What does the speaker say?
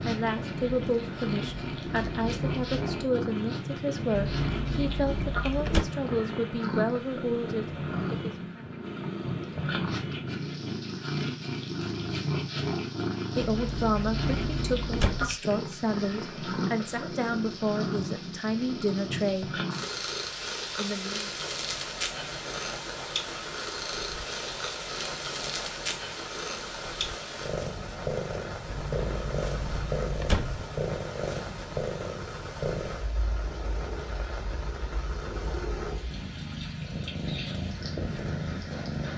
At last they were both finished, and as the cabin steward looked at his work he felt that all his troubles would be well rewarded if his The old farmer quickly took off his straw sandals and sat down before his tiny dinner tray.